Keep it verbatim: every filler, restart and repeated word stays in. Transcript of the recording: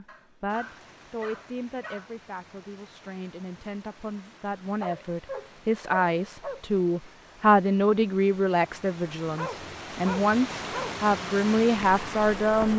But though it seemed that every faculty was strained and intent upon that one effort, his eyes, too, had in no degree relaxed their vigilance, and once, half grimly, half sardon